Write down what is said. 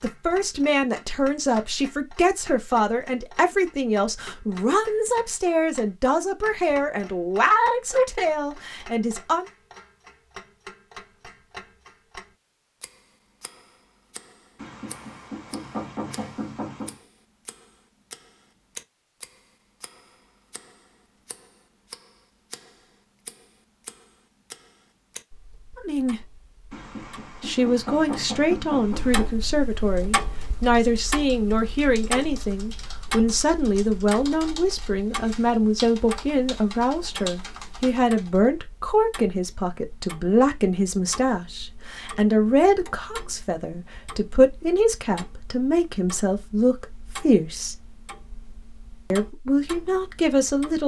The first man that turns up, she forgets her father and everything else, runs upstairs and does up her hair and wags her tail and is She was going straight on through the conservatory, neither seeing nor hearing anything, when suddenly the well-known whispering of Mademoiselle Bourienne aroused her. He had a burnt cork in his pocket to blacken his moustache, and a red cock's feather to put in his cap to make himself look fierce. "Will you not give us a little